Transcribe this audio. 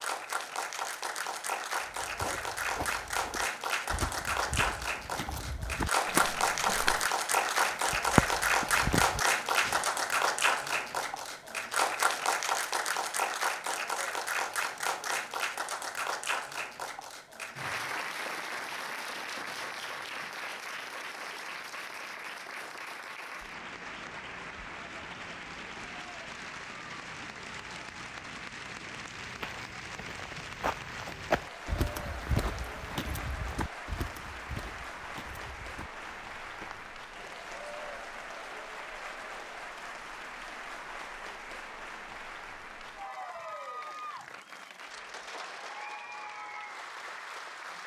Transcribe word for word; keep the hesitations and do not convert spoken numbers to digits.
(no speech)